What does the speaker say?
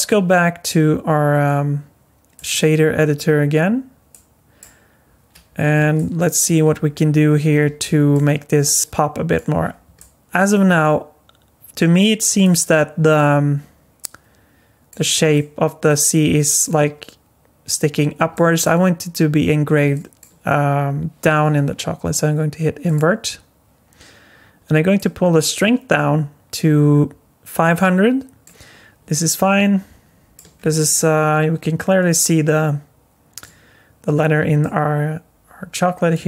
Let's go back to our shader editor again. And let's see what we can do here to make this pop a bit more. As of now, to me it seems that the shape of the C is like sticking upwards. I want it to be engraved down in the chocolate, so I'm going to hit invert. And I'm going to pull the strength down to 500. This is fine. This is we can clearly see the letter in our chocolate here.